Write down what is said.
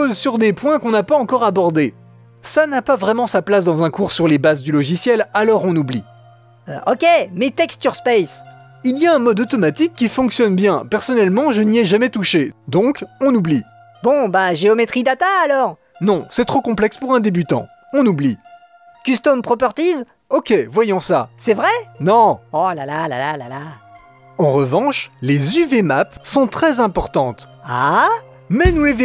sur des points qu'on n'a pas encore abordés. Ça n'a pas vraiment sa place dans un cours sur les bases du logiciel, alors on oublie. Ok, mais Texture Space. Il y a un mode automatique qui fonctionne bien, personnellement je n'y ai jamais touché, donc on oublie. Bon bah Geometry Data alors. Non, c'est trop complexe pour un débutant, on oublie. Custom Properties. Ok, voyons ça. C'est vrai? Non. Oh là là là là là là. En revanche, les UV maps sont très importantes. Ah? Mais nous les verrons